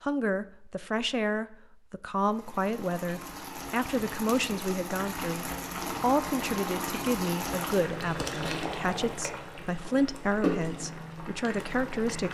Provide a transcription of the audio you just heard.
Hunger, the fresh air, the calm, quiet weather, after the commotions we had gone through, all contributed to give me a good appetite. Hatchets, my flint arrowheads, which are the characteristic